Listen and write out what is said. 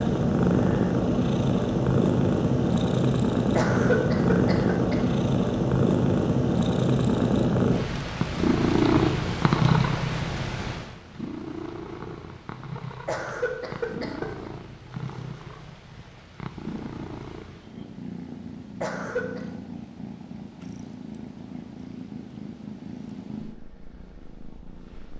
(no speech)